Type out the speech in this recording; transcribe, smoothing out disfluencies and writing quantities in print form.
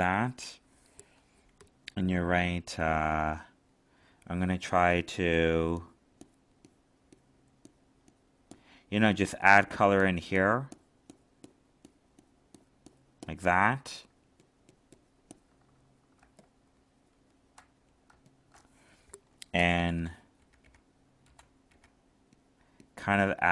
that. And you're right, I'm going to try to, just add color in here. Like that. And kind of